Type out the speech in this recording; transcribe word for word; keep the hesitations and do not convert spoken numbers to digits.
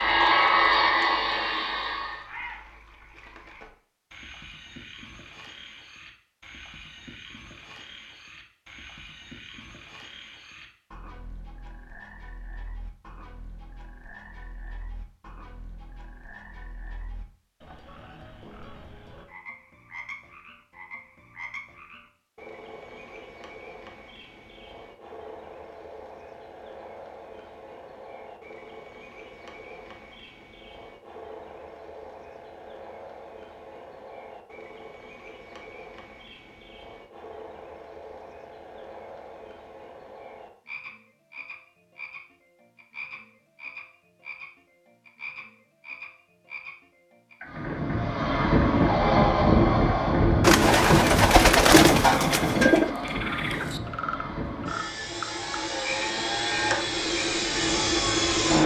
(no speech)